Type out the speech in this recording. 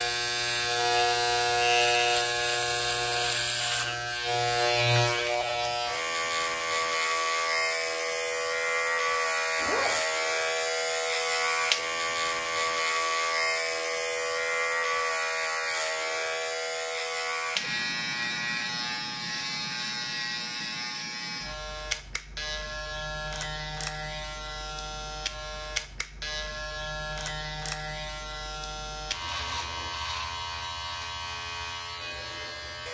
(no speech)